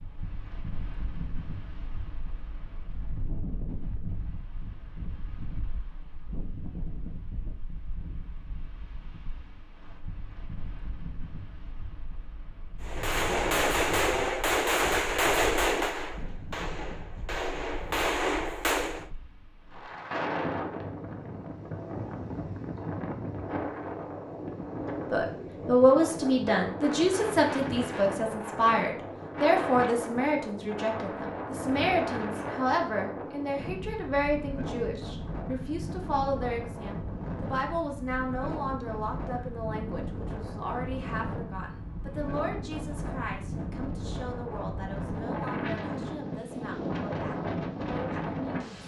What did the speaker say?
But what was to be done? The Jews accepted these books as inspired. Therefore, the Samaritans rejected them. The Samaritans, however, in their hatred of everything Jewish, refused to follow their example. The Bible was now no longer locked up in the language which was already half forgotten. But the Lord Jesus Christ had come to show the world that it was no longer a question of this mountain or that.